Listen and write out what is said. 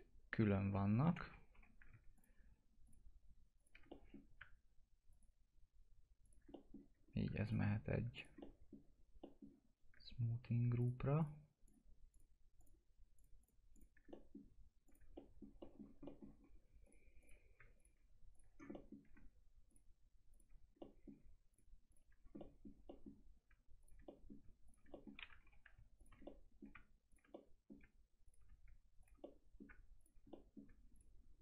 külön vannak. Így ez mehet egy smoothing groupra.